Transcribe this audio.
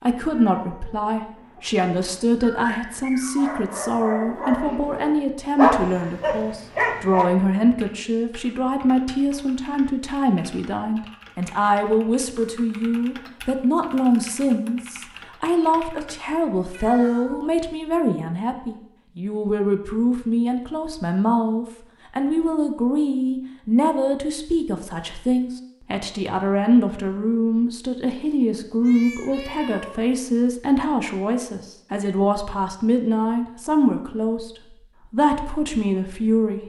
I could not reply. She understood that I had some secret sorrow and forbore any attempt to learn the cause. Drawing her handkerchief, she dried my tears from time to time as we dined. And I will whisper to you that not long since I loved a terrible fellow who made me very unhappy. You will reprove me and close my mouth, and we will agree never to speak of such things. At the other end of the room stood a hideous group with haggard faces and harsh voices. As it was past midnight, some were closed. That put me in a fury.